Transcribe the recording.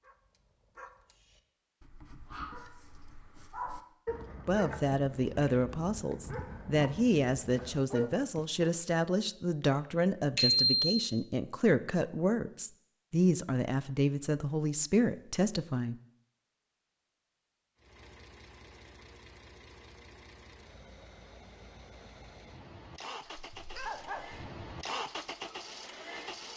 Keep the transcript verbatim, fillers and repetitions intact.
Above that of the other apostles, that he, as the chosen vessel, should establish the doctrine of justification in clear-cut words. These are the affidavits of the Holy Spirit testifying.